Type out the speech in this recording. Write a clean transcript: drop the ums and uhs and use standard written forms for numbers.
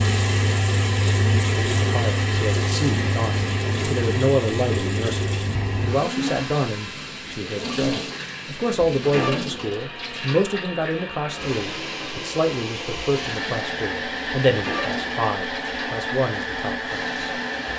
She paused so they could see and talk, for there was no other light in the nursery, and while she sat darning, she heard it go. Of course all the boys went to school, and most of them got into Class 3, but Slightly was put first into Class 4, and then into Class 5. Class 1 is the top class.